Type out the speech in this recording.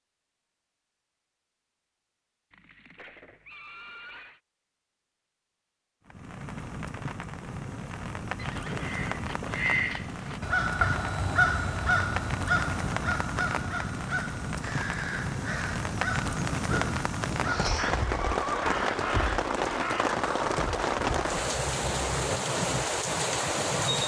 (no speech)